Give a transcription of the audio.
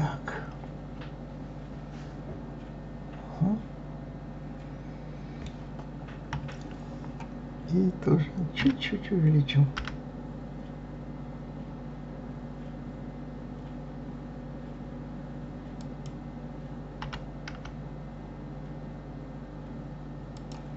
Так. Ага. И тоже чуть-чуть увеличим.